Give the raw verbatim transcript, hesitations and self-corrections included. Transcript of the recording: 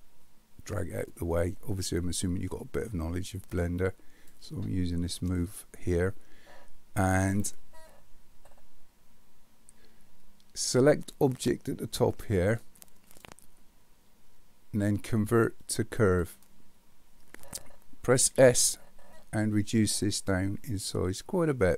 drag out the way. Obviously I'm assuming you've got a bit of knowledge of Blender, so I'm using this move here, and select object at the top here and then convert to curve. Press S and reduce this down in size quite a bit.